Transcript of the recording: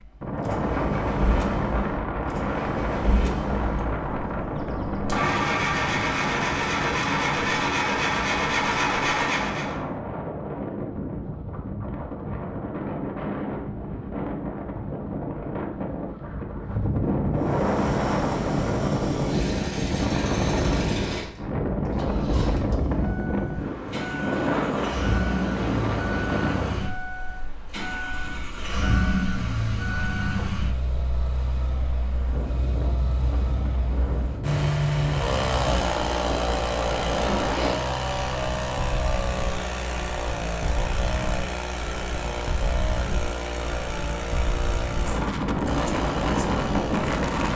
(no speech)